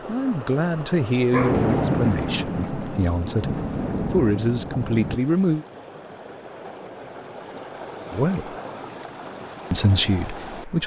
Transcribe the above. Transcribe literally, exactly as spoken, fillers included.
"I'm glad to hear your explanation," he answered, "for it has completely removed..." Well, ensued, which